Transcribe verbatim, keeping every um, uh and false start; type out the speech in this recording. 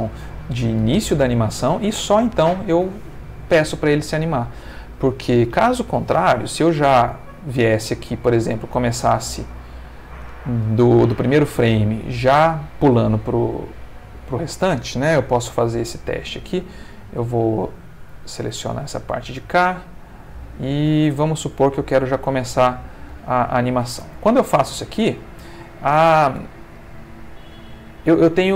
de início da animação e só então eu peço para ele se animar. Porque caso contrário, se eu já viesse aqui, por exemplo, começasse do, do primeiro frame já pulando para o restante, né? Eu posso fazer esse teste aqui. Eu vou selecionar essa parte de cá e vamos supor que eu quero já começar a, a animação. Quando eu faço isso aqui, a, eu, eu tenho